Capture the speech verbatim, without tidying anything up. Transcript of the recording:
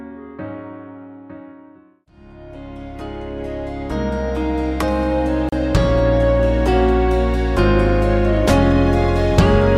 (no speech)